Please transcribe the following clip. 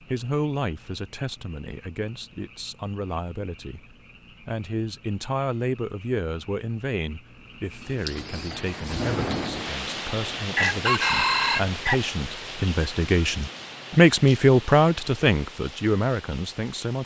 his whole life is a testimony against its unreliability, and his entire labor of years were in vain if theory can be taken as evidence against personal observation and patient investigation. Makes me feel proud to think that you Americans think so much